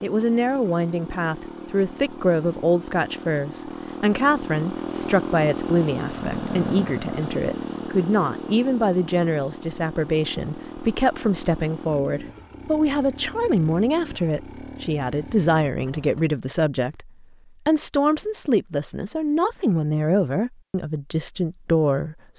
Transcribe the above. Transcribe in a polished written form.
It was a narrow winding path through a thick grove of old Scotch firs, and Catherine, struck by its gloomy aspect, and eager to enter it, could not, even by the General's disapprobation, be kept from stepping forward. "But we have a charming morning after it," she added, desiring to get rid of the subject. "And storms and sleeplessness are nothing when they are over." Of a distant door